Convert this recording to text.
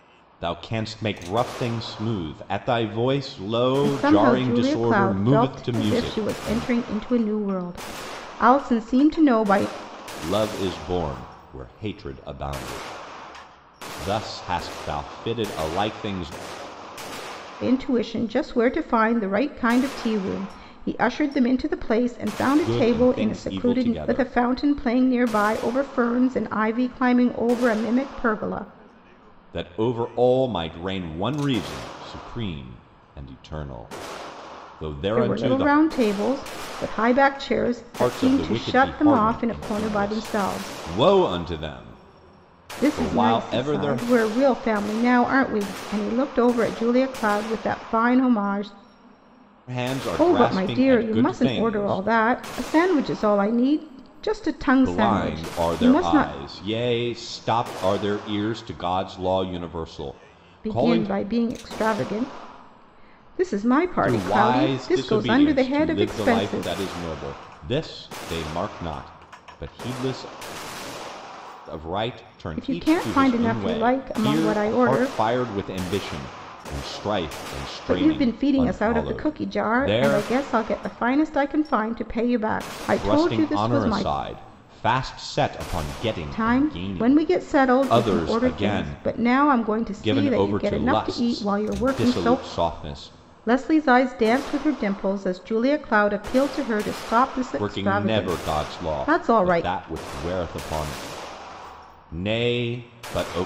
Thou canst make rough things smooth. At thy voice, low, jarring disorder moveth to music. As if she was entering into a new world. Allison seemed to know by love is born where hatred abounded. Thus hast thou fitted alike things. Intuition just where to find the right kind of tea room. He ushered them into the place and found a table in a secluded with a fountain playing nearby over ferns and ivy climbing over a mimic pergola. That over all might reign one reason, supreme and eternal. Though there were little round tables with high-backed chairs that seemed to shut them off in a corner by themselves. Woe unto them! This is nice, we're a real family now, aren't we? And he looked over at Julia Cloud with that fine homage. Hands are but my dear, you mustn't order all that. A sandwich is all I need. Just a tongue sandwich. Blind are their eyes, yea, stopped are their ears to God's law universal. Begin by being extravagant. This is my party, Cloudy. This goes under the head of expenses. That is noble. This they mark not, but heedless of right turn. If you can't find enough you like among what I order, fired with ambition and strife and straining. But you've been feeding us out of the cookie jar, and I guess I'll get the finest I can find to pay you back. I told you this was my aside, fast set upon getting time. When we get settled, you can order again things. But now I'm going to see that you get enough to eat while you're working so softness. Leslie's eyes danced with her dimples as Julia Cloud appealed to her to stop this extravagance. Working never God's law. That's all right. That which weareth upon it. Nay, but O